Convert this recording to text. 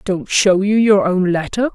don't show you your own letter?